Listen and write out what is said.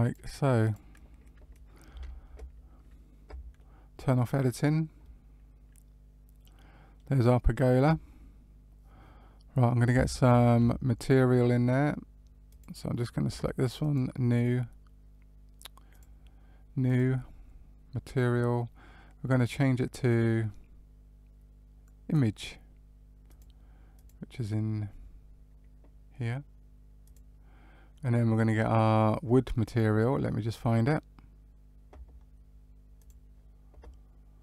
Like so. Turn off editing. There's our pergola. Right, I'm going to get some material in there. So I'm just going to select this one, new material. We're going to change it to image, which is in here. And then we're going to get our wood material. Let me just find it.